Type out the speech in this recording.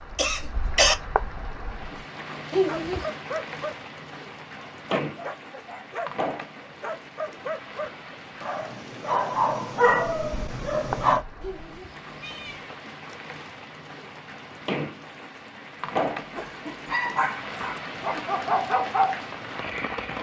(no speech)